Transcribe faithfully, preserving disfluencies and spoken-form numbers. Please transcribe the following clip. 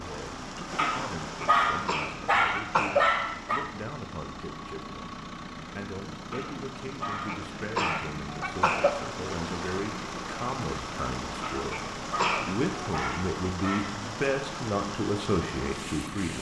look down upon Kit Chipmunk, and on every occasion to disparage him in the social circle as a very common kind of squirrel, with whom it would be best not to associate too freely.